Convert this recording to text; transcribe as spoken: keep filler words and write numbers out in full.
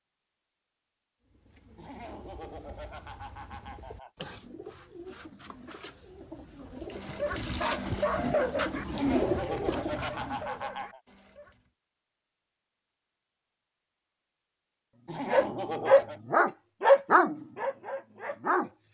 (no speech)